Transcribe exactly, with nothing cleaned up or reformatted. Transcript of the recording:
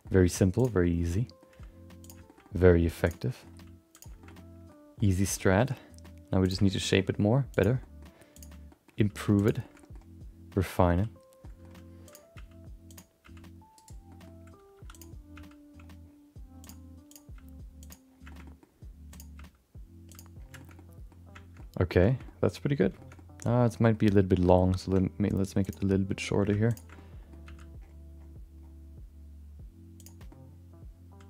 Very simple, very easy. Very effective. Easy strat. Now we just need to shape it more, better. Improve it. Refine it. Okay, that's pretty good. Uh, it might be a little bit long, so let me, let's make it a little bit shorter here.